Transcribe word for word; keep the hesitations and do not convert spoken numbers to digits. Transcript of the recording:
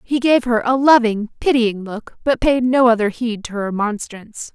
He gave her a loving, pitying look, but paid no other heed to her remonstrance.